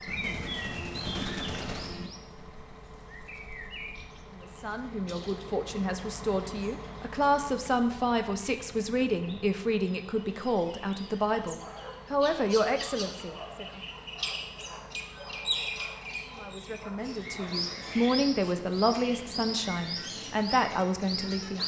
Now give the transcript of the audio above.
The son whom your good fortune has restored to you. A class of some 5 or 6 was reading, if reading it could be called, out of the Bible. However, your excellency, said I was recommended to you. This morning there was the loveliest sunshine, and that I was going to leave behind.